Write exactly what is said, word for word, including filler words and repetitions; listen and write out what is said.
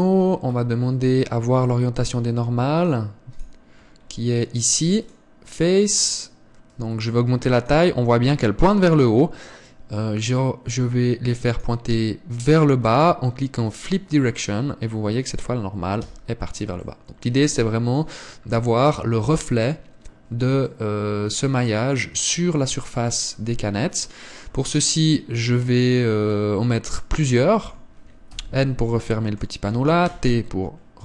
On va demander à voir l'orientation des normales qui est ici, face. Donc je vais augmenter la taille, on voit bien qu'elle pointe vers le haut. Euh, je, je vais les faire pointer vers le bas en cliquant flip direction et vous voyez que cette fois la normale est partie vers le bas. Donc l'idée c'est vraiment d'avoir le reflet de euh, ce maillage sur la surface des canettes. Pour ceci je vais euh, en mettre plusieurs. N pour refermer le petit panneau là, T pour